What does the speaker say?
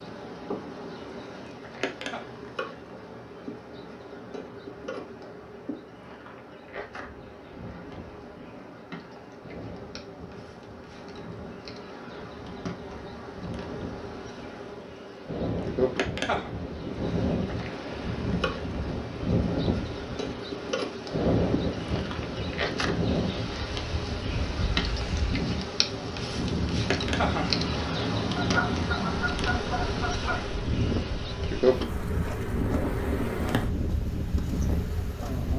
Cukup.